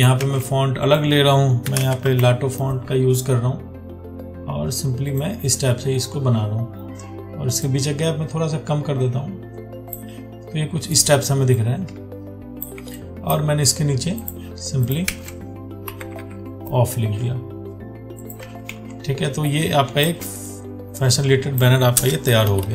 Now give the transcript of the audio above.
यहाँ पे मैं फ़ॉन्ट अलग ले रहा हूँ, मैं यहाँ पे लाटो फ़ॉन्ट का यूज़ कर रहा हूँ और सिंपली मैं इस टाइप से इसको बना रहा हूँ और इसके बीच गैप में थोड़ा सा कम कर देता हूँ, तो ये कुछ इस टाइप से हमें दिख रहा है। और मैंने इसके नीचे सिंपली ऑफ लिख दिया। ठीक है, तो ये आपका एक फैशन रिलेटेड बैनर आपका ये तैयार हो गया।